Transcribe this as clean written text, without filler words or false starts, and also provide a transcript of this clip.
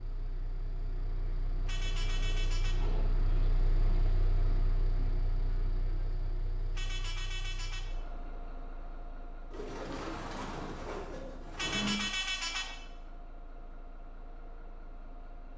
(no speech)